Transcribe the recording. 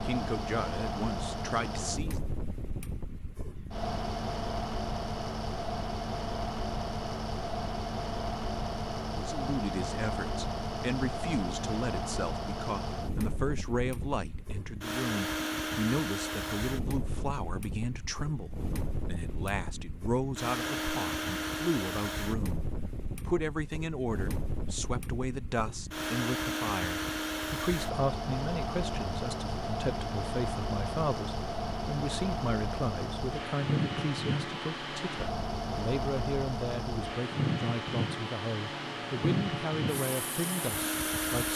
King Kojata at once tried to seize it. It eluded his efforts and refused to let itself be caught. When the first ray of light entered the room, he noticed that the little blue flower began to tremble. Then at last it rose out of the pot and flew about the room, put everything in order, swept away the dust, and lit the fire. The priest asked me many questions as to the contemptible faith of my fathers, and received my replies with a kind of ecclesiastical titter. A labourer here and there who was breaking the dry clods with a hoe, the wind carried away a thin dust like